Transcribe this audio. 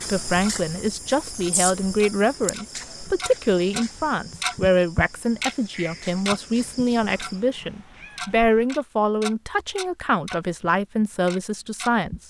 Dr. Franklin is justly held in great reverence, particularly in France, where a waxen effigy of him was recently on exhibition, bearing the following touching account of his life and services to science.